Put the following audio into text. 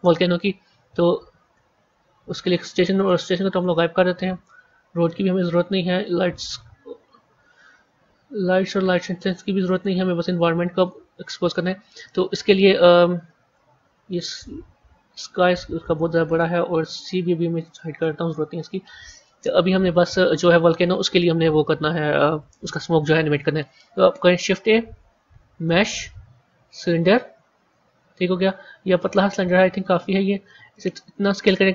Volcano की, तो उसके लिए स्टेशन को तो हम लोग गायब कर देते हैं। रोड की भी हमें ज़रूरत नहीं है, लाइट्स और लाइट सेंस की भी ज़रूरत नहीं है, हमें बस इन्वायरमेंट को एक्सपोज करना है। तो इसके लिए ये स्काई उसका बहुत ज़्यादा बड़ा है और सी भी मैं हाइड करता हूँ, ज़रूरत नहीं है इसकी। तो अभी हमने बस जो है वोल्केनो उसके लिए हमने वो करना है, उसका स्मोक जो है एनिमेट करना है। तो आप करें शिफ्ट ए, मैश, सिलेंडर, ठीक हो गया। यह पतला सिलेंडर है, आई थिंक काफ़ी है ये। इसे इतना स्केल करें